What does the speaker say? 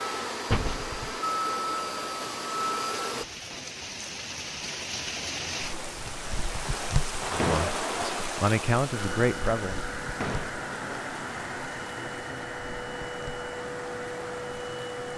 On account of the great trouble.